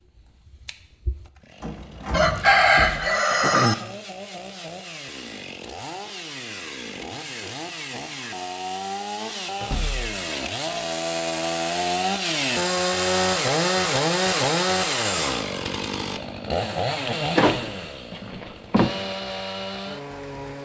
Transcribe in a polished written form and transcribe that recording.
(no speech)